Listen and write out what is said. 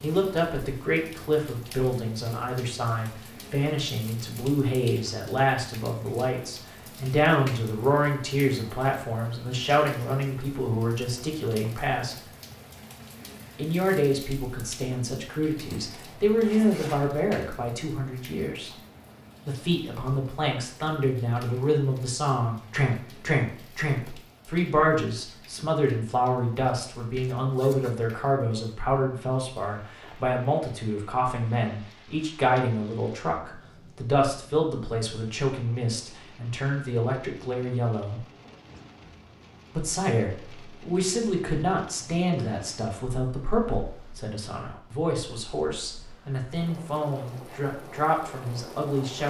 He looked up at the great cliff of buildings on either side, vanishing into blue haze at last above the lights, and down to the roaring tiers of platforms and the shouting, running people who were gesticulating past. In your days, people could stand such crudities. They were near the barbaric by 200 years. The feet upon the planks thundered now to the rhythm of the song. Tramp, tramp, tramp. 3 barges, smothered in flowery dust, were being unloaded of their cargoes of powdered felspar by a multitude of coughing men, each guiding a little truck. The dust filled the place with a choking mist and turned the electric glare yellow. "But sire, we simply could not stand that stuff without the purple," said Asano. His voice was hoarse, and a thin foam dropped from his ugly shout.